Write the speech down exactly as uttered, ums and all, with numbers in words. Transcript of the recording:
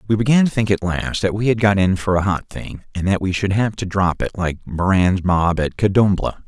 We began to think at last that we had got in for a hot thing, and that we should have to drop it like Moran's mob at Cadombla.